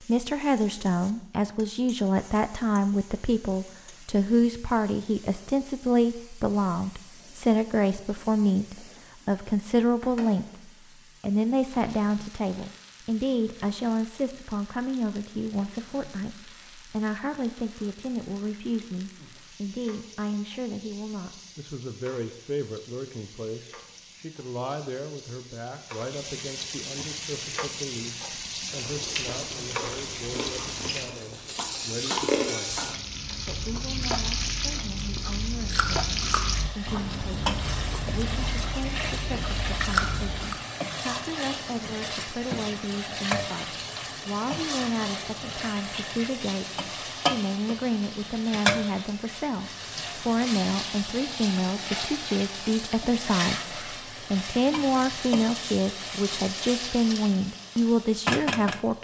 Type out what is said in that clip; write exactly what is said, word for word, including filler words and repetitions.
Mr. Heatherstone, as was usual at that time with the people to whose party he ostensibly belonged, said a grace before meat, of considerable length, and then they sat down to table. "Indeed, I shall insist upon coming over to you once a fortnight, and I hardly think the intendant will refuse me. Indeed, I am sure that he will not." This was a very favorite lurking place. She could lie there with her back right up against the undersurface of the leaf, and her snout on the very border of its shadow, ready to strike. "But we will now show him his own room, then," continued Patience, wishing to change the subject of conversation. Humphrey left Edward to put away these in the fire. While he went out a second time to see the gates, he made an agreement with the man who had them for sale, for a male and three females with two kids each at their sides, and ten more female kids which had just been weaned. "You will this year have four